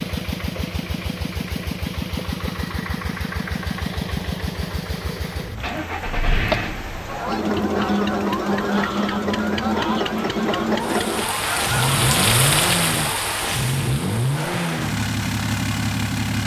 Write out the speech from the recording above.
(no speech)